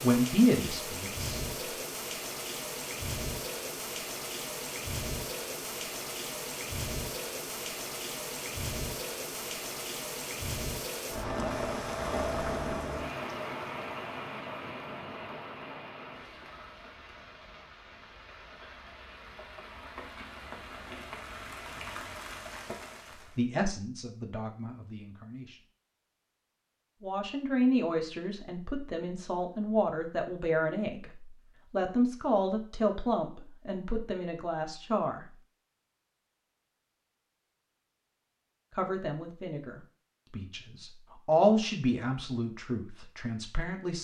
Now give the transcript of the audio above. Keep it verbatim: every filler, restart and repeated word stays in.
when deity speaks. The essence of the dogma of the Incarnation. Wash and drain the oysters and put them in salt and water that will bear an egg. Let them scald till plump and put them in a glass jar. Cover them with vinegar. Speeches. All should be absolute truth, transparently